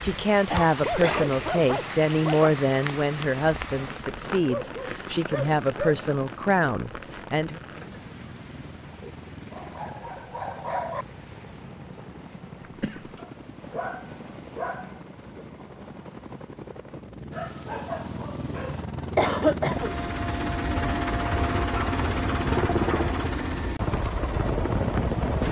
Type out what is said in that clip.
She can't have a personal taste any more than when her husband succeeds, she can have a personal crown. And